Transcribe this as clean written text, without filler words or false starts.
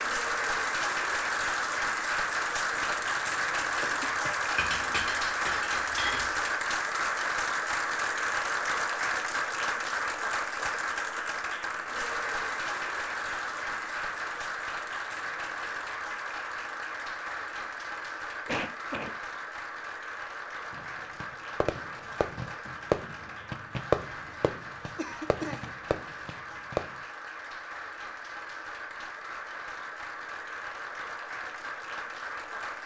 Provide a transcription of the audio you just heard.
(no speech)